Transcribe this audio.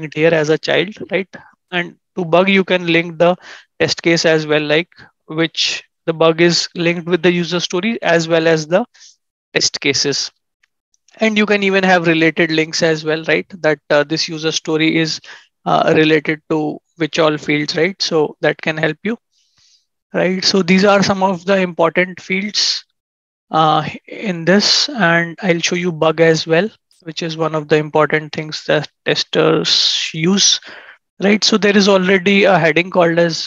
it here as a child, right? And to bug, you can link the test case as well, like which the bug is linked with the user story as well as the test cases. And you can even have related links as well, right? That this user story is related to which all fields, right? So that can help you, right? So these are some of the important fields in this, and I'll show you bug as well, which is one of the important things that testers use, right? So there is already a heading called as